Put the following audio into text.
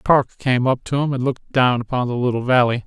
Park came up to him and looked down upon the little valley.